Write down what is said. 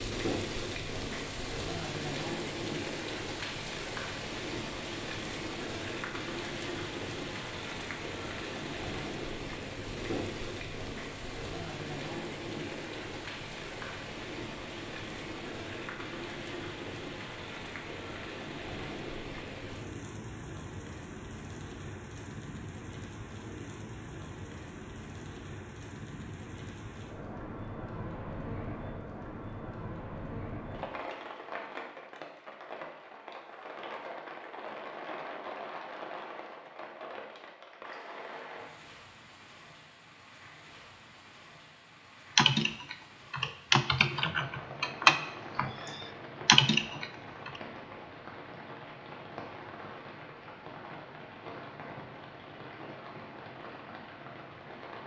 (no speech)